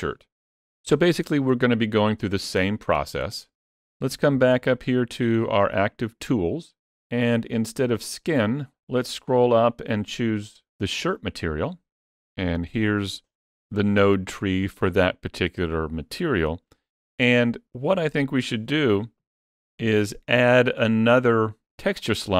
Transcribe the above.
shirt. So basically we're going to be going through the same process. Let's come back up here to our active tools, and instead of skin, let's scroll up and choose the shirt material. And here's the node tree for that particular material. And what I think we should do is add another texture slide